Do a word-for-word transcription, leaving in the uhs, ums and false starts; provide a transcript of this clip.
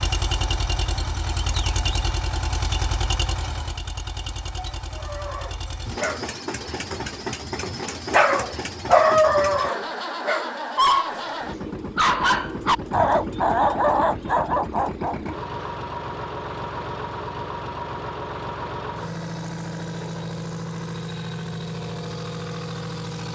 (no speech)